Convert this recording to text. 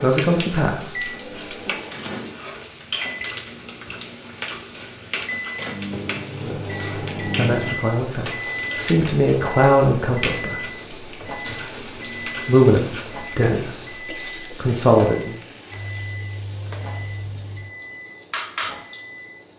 Does it come to pass? My master plan would pass. It seemed to me a cloud encompassed us. Luminous, dense, consolidating.